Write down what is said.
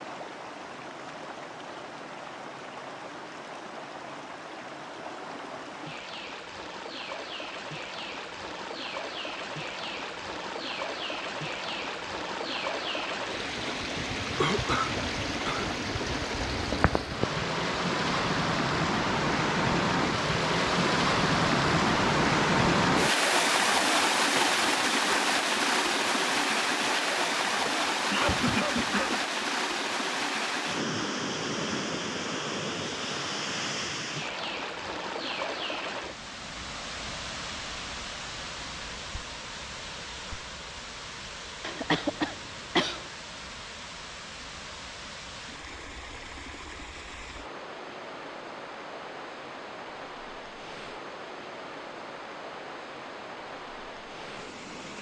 (no speech)